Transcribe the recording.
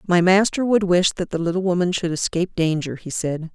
"My master would wish that the little woman should escape danger," he said.